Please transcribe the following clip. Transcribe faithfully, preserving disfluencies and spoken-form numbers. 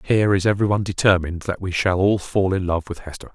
Here is everyone determined that we shall all fall in love with Hester.